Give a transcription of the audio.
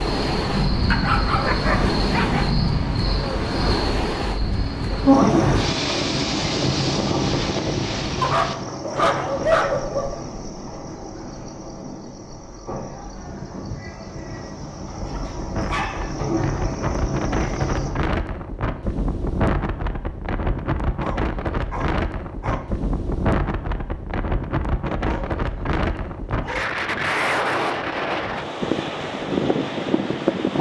(no speech)